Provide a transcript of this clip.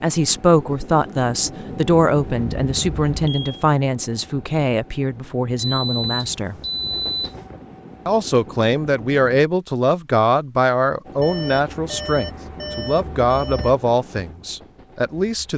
As he spoke or thought thus, the door opened, and the Superintendent of Finances, Fouquet, appeared before his nominal master. I also claim that we are able to love God by our own natural strength, to love God above all things, at least to